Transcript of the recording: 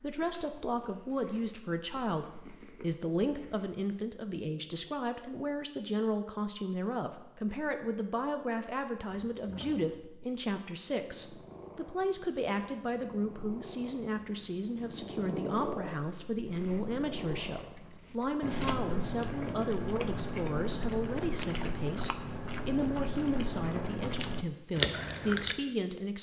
The dressed-up block of wood used for a child is the length of an infant of the age described and wears the general costume thereof. Compare it with the biograph advertisement of Judith in Chapter 6. The plays could be acted by the group who, season after season, have secured the Opera House for the annual amateur show. Lyman Howe and several other world explorers have already set the pace in the more human side of the educative film, the expedient and